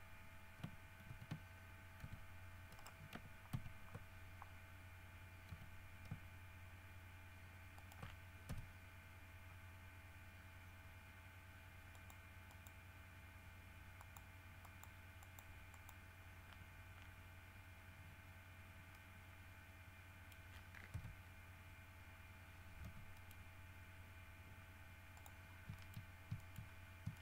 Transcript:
(no speech)